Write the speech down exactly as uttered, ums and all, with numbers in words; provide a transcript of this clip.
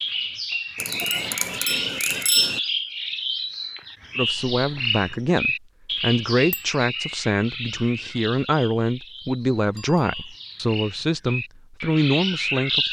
Of swept back again, and great tracts of sand between here and Ireland would be left dry. Solar system, through enormous length of